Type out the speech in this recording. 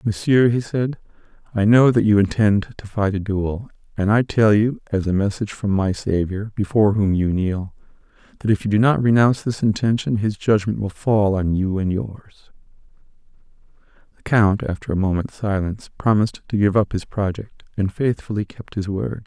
"Monsieur," he said, "I know that you intend to fight a duel, and I tell you, as a message from my Savior, before whom you kneel, that if you do not renounce this intention, his judgment will fall on you and yours." The Count, after a moment's silence, promised to give up his project, and faithfully kept his word.